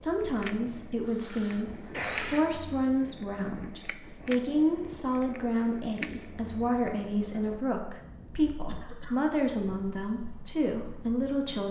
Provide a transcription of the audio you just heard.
Sometimes, it would seem, force runs round, making solid ground eddy as water eddies in a brook. People, mothers among them, too, and little children.